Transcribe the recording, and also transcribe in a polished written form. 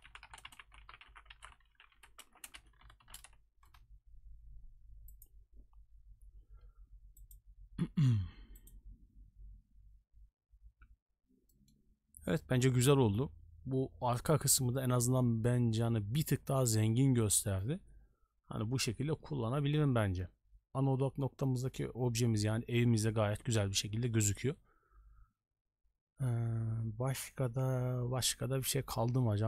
Evet, bence güzel oldu. Bu arka kısmı da en azından bence hani bir tık daha zengin gösterdi. Hani bu şekilde kullanabilirim bence. Ana odak noktamızdaki objemiz yani evimizde gayet güzel bir şekilde gözüküyor. Başka da bir şey kaldı mı acaba?